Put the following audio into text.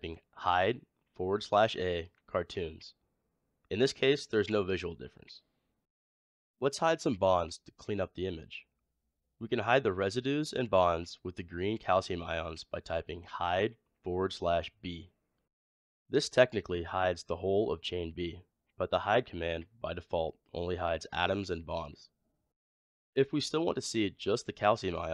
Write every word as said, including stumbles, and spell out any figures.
typing hide forward slash a cartoons. In this case, there's no visual difference. Let's hide some bonds to clean up the image. We can hide the residues and bonds with the green calcium ions by typing hide forward slash b. This technically hides the whole of chain B, but the hide command by default only hides atoms and bonds. If we still want to see just the calcium ions,